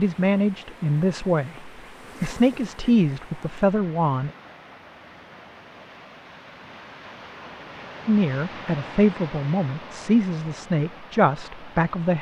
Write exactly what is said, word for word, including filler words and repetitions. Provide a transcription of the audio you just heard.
It is managed in this way. The snake is teased with the feather wand near, at a favorable moment, seizes the snake just back of the head.